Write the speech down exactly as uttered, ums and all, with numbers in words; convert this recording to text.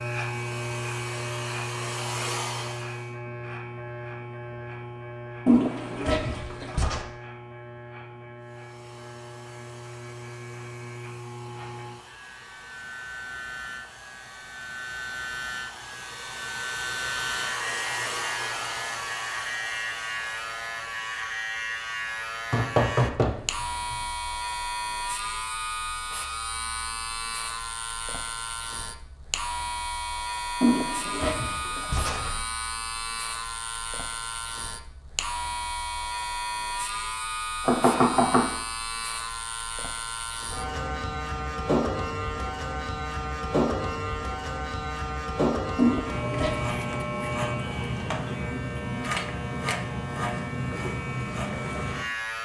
(no speech)